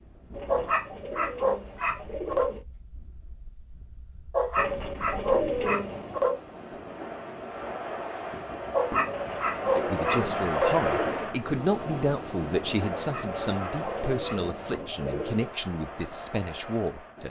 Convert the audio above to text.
With a gesture of horror, it could not be doubtful that she had suffered some deep personal affliction in connection with this Spanish War.